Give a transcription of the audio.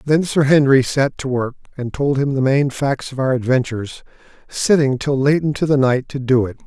Then Sir Henry set to work, and told him the main facts of our adventures, sitting till late into the night to do it.